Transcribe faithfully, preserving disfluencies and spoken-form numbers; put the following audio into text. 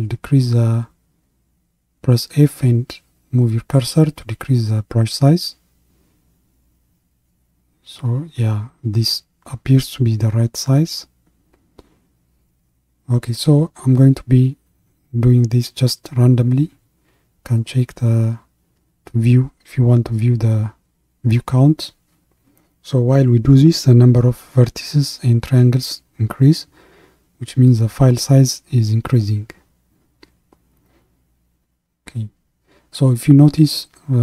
decrease the, press F and move your cursor to decrease the brush size. So yeah, this appears to be the right size. Okay, so I'm going to be doing this just randomly. You can check the view if you want to view the view count. So while we do this, the number of vertices and triangles increase, which means the file size is increasing. Okay, so if you notice, uh,